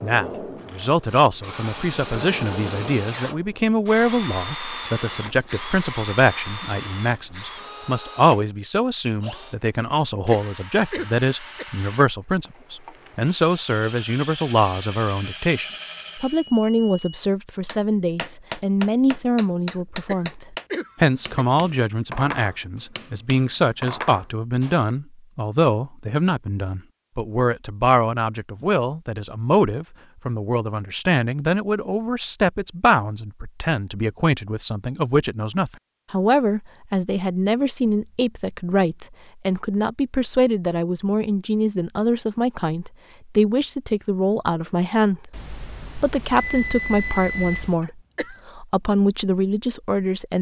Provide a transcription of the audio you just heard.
Now, it resulted also from the presupposition of these ideas that we became aware of a law that the subjective principles of action, i.e. maxims, must always be so assumed that they can also hold as objective, that is, universal principles, and so serve as universal laws of our own dictation. Public mourning was observed for 7 days, and many ceremonies were performed. Hence come all judgments upon actions as being such as ought to have been done, although they have not been done. But were it to borrow an object of will, that is, a motive, from the world of understanding, then it would overstep its bounds and pretend to be acquainted with something of which it knows nothing. However, as they had never seen an ape that could write, and could not be persuaded that I was more ingenious than others of my kind, they wished to take the roll out of my hand. But the captain took my part once more, upon which the religious orders and